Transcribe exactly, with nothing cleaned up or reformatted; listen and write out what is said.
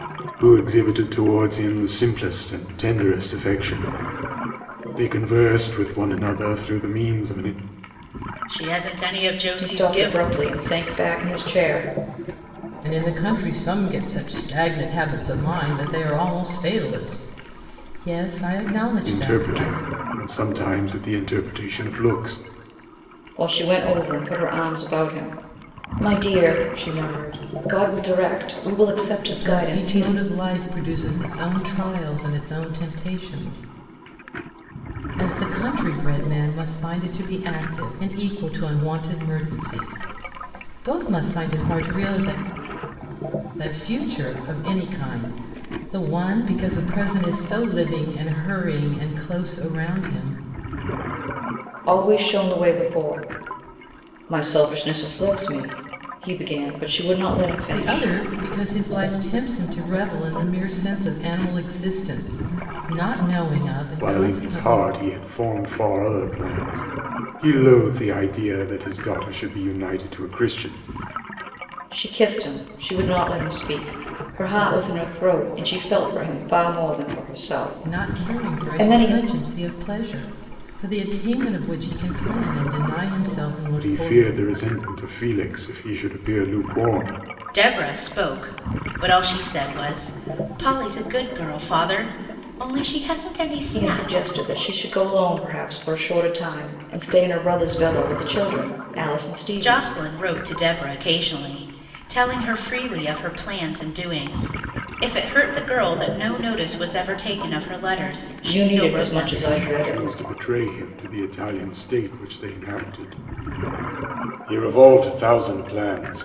who exhibited towards him the simplest and tenderest affection. They conversed with one another through the means of an... She hasn't any of Josie's gift. He stopped abruptly and sank back in his chair. And in the country some get such stagnant habits of mind that they are almost fatalists. Yes, I acknowledge Interpreting, that. Interpreting, and sometimes with the interpretation of looks. While she went over and put her arms about him. My dear, she murmured, God will direct. We will accept his guidance. Each mode of life produces its own trials and its own temptations. As the country-bred man must find it to be active and equal to unwanted emergencies. Those must find it hard to realize that, that future of any kind, the one because the present is so living and hurrying and close around him. Always shown the way before. My selfishness afflicts me, he began, but she would not let him finish. The other because his life tempts him to revel in the mere sense of animal existence, not knowing of and While in his heart he had formed far other plans. He loathed the idea that his daughter should be united to a Christian. She kissed him. She would not let him speak. Her heart was in her throat, and she felt for him far more than for herself. Not caring for any urgency of pleasure, for the attainment of which he can plan and deny himself and look forward. But he feared the resentment of Felix if he should appear lukewarm. Deborah spoke, but all she said was, Polly's a good girl, Father, only she hasn't any snap. He had suggested that she should go alone, perhaps, for a shorter time, and stay in her brother's villa with the children, Alice and Stephen. Jocelyn wrote to Deborah occasionally, telling her freely of her plans and doings. If it hurt the girl that no notice was ever taken of her letters, she you still wrote as much as I dreaded. She was to betray him to the Italian state which they inhabited. He revolved a thousand plans,